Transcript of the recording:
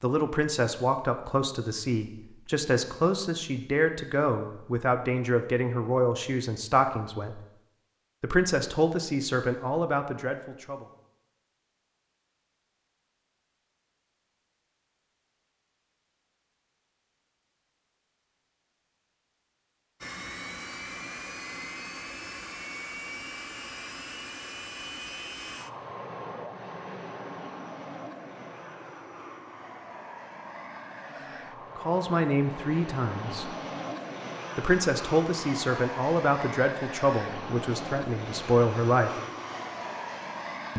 The little princess walked up close to the sea, just as close as she dared to go without danger of getting her royal shoes and stockings wet. The princess told the sea serpent all about the dreadful trouble. Calls my name 3 times. The princess told the sea serpent all about the dreadful trouble which was threatening to spoil her life.